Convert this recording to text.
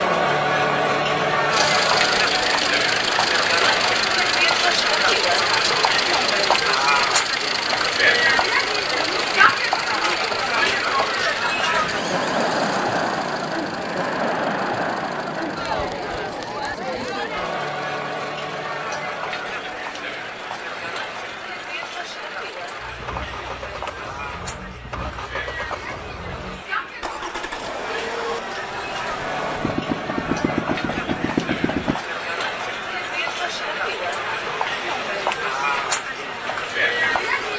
(no speech)